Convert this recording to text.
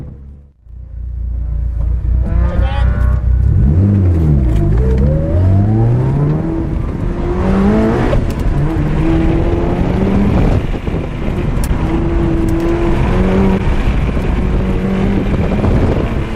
(no speech)